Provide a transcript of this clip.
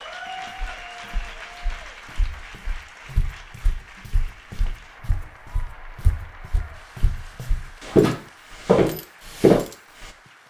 (no speech)